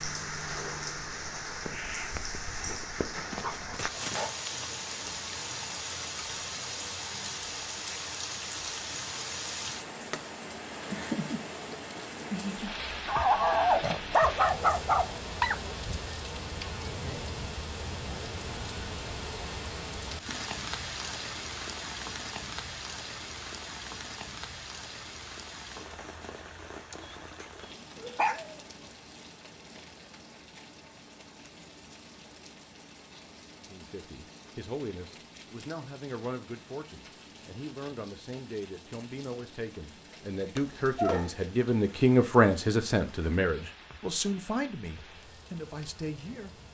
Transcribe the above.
His Holiness was now having a run of good fortune, and he learned on the same day that Piombino was taken, and that Duke Hercules had given the King of France his assent to the marriage. "Will soon find me, and if I stay here